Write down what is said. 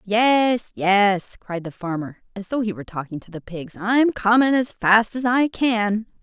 "Yes, yes," cried the farmer, as though he were talking to the pigs. "I'm coming as fast as I can."